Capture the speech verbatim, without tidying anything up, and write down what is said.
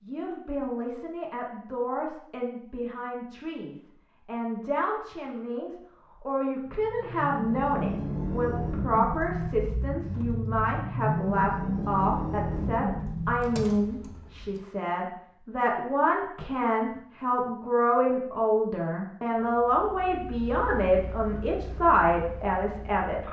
You've been listening at doors and behind trees and down chimneys, or you couldn't have known it. With proper assistance you might have left off except I mean, she said, that one can't help growing older. And a long way beyond it on each side, Alice added.